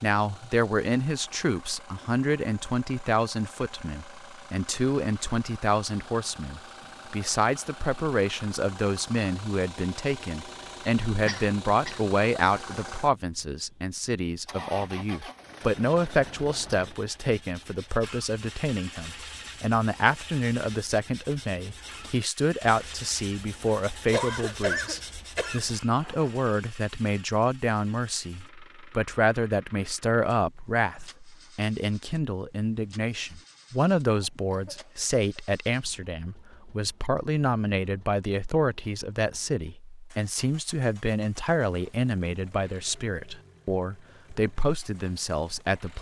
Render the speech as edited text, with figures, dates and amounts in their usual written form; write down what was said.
Now there were in his troops 120,000 footmen, and 22,000 horsemen, besides the preparations of those men who had been taken, and who had been brought away out of the provinces and cities of all the youth. But no effectual step was taken for the purpose of detaining him. And on the afternoon of the 2nd of May, he stood out to sea before a favorable breeze. This is not a word that may draw down mercy, but rather that may stir up wrath, and enkindle indignation. One of those boards, sate at Amsterdam, was partly nominated by the authorities of that city, and seems to have been entirely animated by their spirit, for they posted themselves at the